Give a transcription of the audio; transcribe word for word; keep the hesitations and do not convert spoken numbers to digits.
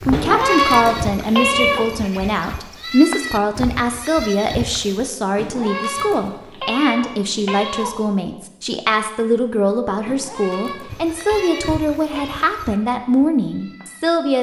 When Captain Carlton and Mister Fulton went out, Missus Carlton asked Sylvia if she was sorry to leave the school, and if she liked her schoolmates. She asked the little girl about her school, and Sylvia told her what had happened that morning. Sylvia